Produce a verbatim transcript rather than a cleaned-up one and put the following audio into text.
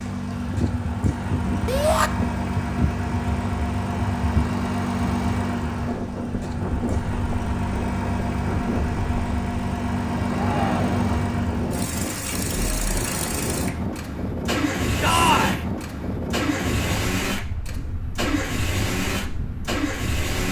(no speech)